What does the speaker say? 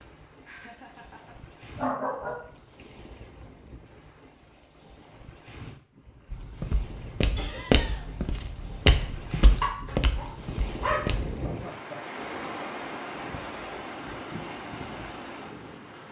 (no speech)